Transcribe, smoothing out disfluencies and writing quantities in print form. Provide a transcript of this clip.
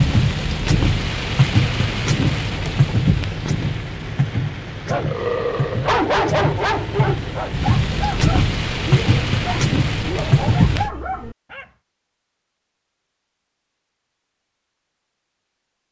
(no speech)